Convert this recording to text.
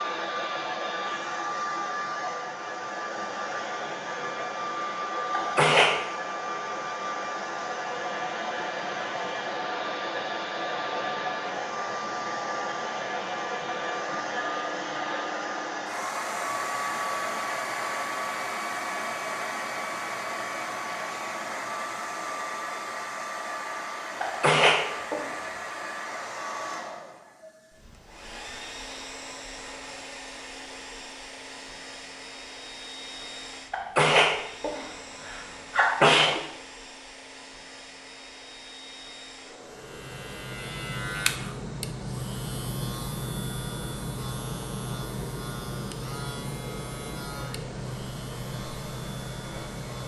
(no speech)